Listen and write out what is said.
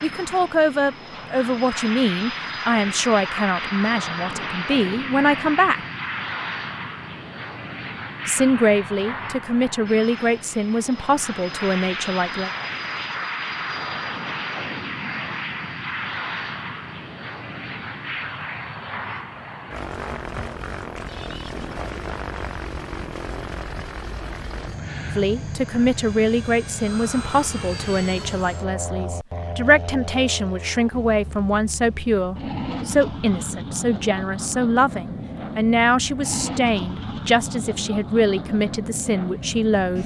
You can talk over what you mean. I am sure I cannot imagine what it can be when I come back. Sin gravely, to commit a really great sin was impossible to a nature like that. To commit a really great sin was impossible to a nature like Leslie's. Direct temptation would shrink away from one so pure, so innocent, so generous, so loving, and now she was stained, just as if she had really committed the sin which she loathed.